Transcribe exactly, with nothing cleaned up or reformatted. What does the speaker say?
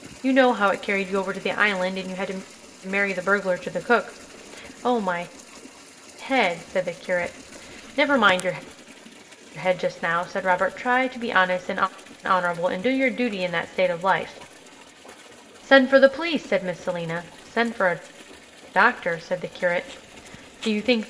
You know how it carried you over to the island and you had to marry the burglar to the cook. Oh, my head, said the curate. Never mind your head just now, said Robert. Try to be honest and honorable and do your duty in that state of life. Send for the police, said Miss Selina. Send for a doctor, said the curate. Do you think